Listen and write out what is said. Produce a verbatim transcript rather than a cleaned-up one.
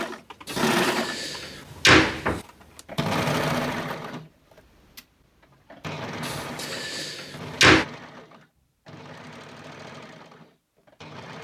(no speech)